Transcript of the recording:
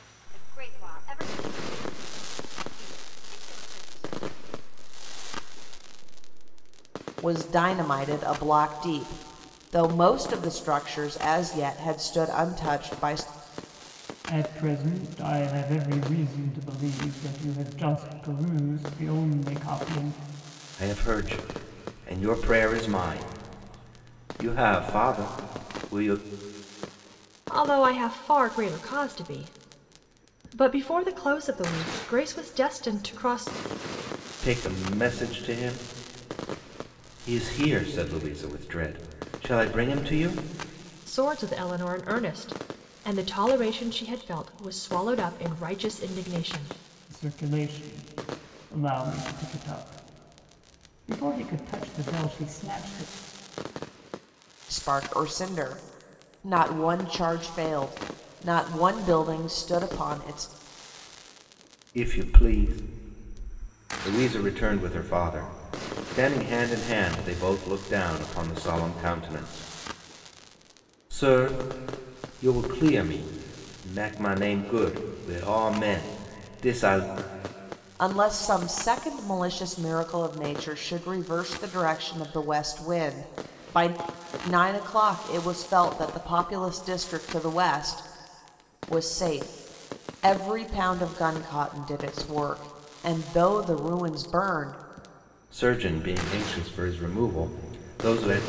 A great while. Ever was dynamited a block deep, though most of the structures as yet had stood untouched by. At present, I have every reason to believe that you have just perused the only copy. I have heard you, and your prayer is mine. You have, Father. Will you? Although I have far greater cause to be. But before the close of the week, Grace was destined to cross. Take the message to him? He is here, said Louisa with dread. Shall I bring him to you? Swords with Eleanor in earnest, and the toleration she had felt was swallowed up in righteous indignation. Circulation. Allow me to pick it up. Before he could touch the bell, she snatched it. Spark or cinder. Not one charge failed. Not one building stood upon its. If you please. Louisa returned with her father. Standing hand in hand, they both looked down upon the solemn countenance. Sir, you will clear me, make my name good with all men. This I'll. Unless some second malicious miracle of nature should reverse the direction of the west wind, by 9 o'clock it was felt that the populous district to the west was safe. Every pound of gun cotton did its work, and though the ruins burned, Surgeon being anxious for his removal, those who had